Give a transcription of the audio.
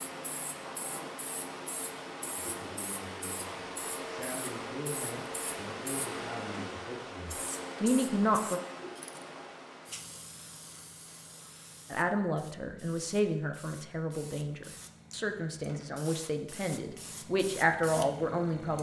Mimi cannot forget that Adam loved her and was saving her from a terrible danger. Circumstances on which they depended, which, after all, were only probably